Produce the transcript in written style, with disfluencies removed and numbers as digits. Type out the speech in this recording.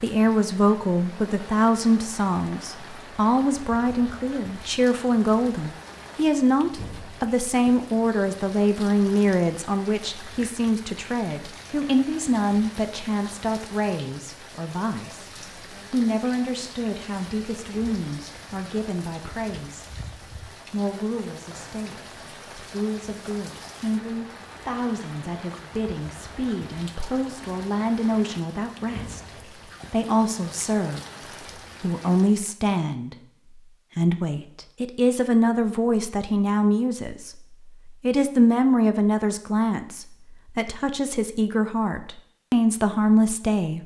The air was vocal with 1,000 songs. All was bright and clear, cheerful and golden. He is not of the same order as the laboring myriads on which he seems to tread, who envies none but chance doth raise, or vice, who never understood how deepest wounds are given by praise. More rules of state, rules of good, kindly thousands at his bidding speed and post o'er land and ocean without rest. They also serve, who only stand and wait. It is of another voice that he now muses. It is the memory of another's glance that touches his eager heart, pains the harmless day